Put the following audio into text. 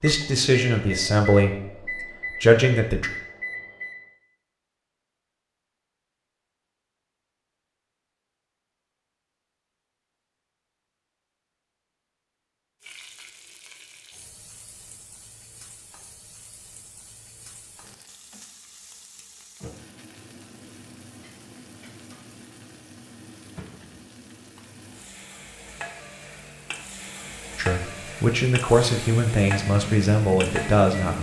This decision of the Assembly, judging that the which in the course of human things must resemble if it does not